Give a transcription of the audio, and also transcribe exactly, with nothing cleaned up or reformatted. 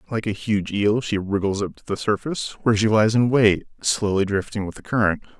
Like a huge eel, she wriggles up to the surface, where she lies in wait, slowly drifting with the current.